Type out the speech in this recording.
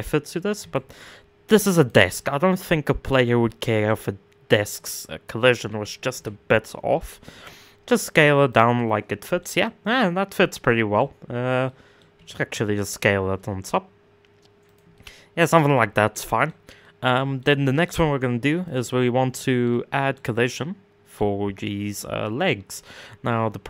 to this, but this is a disc. I don't think a player would care if a disc's collision was just a bit off. Just scale it down like it fits. Yeah, that fits pretty well. Actually just scale that on top. Yeah, something like that's fine. Then the next one we're going to do is we want to add collision for these legs. Now, the